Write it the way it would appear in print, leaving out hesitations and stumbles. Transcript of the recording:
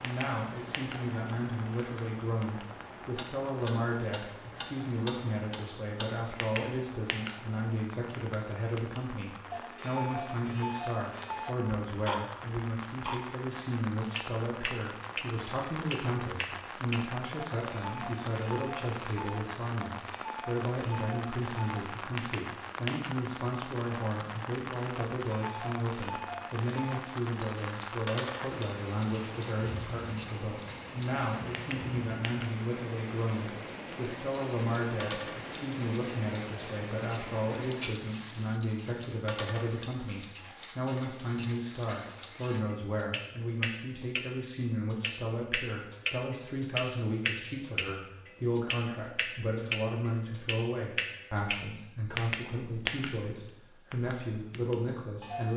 Now, it seemed to me that Manton literally groaned. With Stella Lamar dead, excuse me looking at it this way, but after all, it is business, and I'm the executive at the head of the company. Now we must find a new star, Lord knows where, and we must retake every scene in which Stella appeared. He was talking to the Countess, and Natasha sat down beside a little chess table with Sonia, whereby inviting Prince Andrew to come too. Then, in response to our horn, a great wide double door swung open, admitting us through the building to a large courtyard around which the various apartments were built. Now, it seemed to me that Manton literally groaned. With Stella Lamar dead, excuse me looking at it this way, but after all, it is business, and I'm the executive at the head of the company. Now we must find a new star, Lord knows where, and we must retake every scene in which Stella appeared. Stella's $3,000 a week is cheap for her, the old contract, but it's a lot of money to throw away. Passions, and consequently 2 boys, her nephew, little Nicholas, and